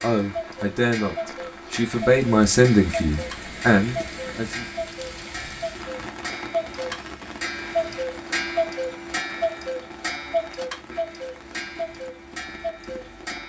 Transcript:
Oh, I dare not. She forbade my sending for you, and, as you...